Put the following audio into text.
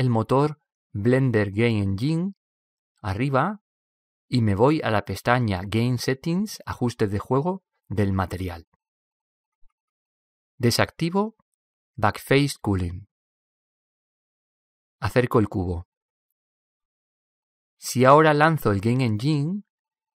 el motor Blender Game Engine arriba y me voy a la pestaña Game Settings, ajustes de juego del material. Desactivo Backface Cooling. Acerco el cubo. Si ahora lanzo el Game Engine,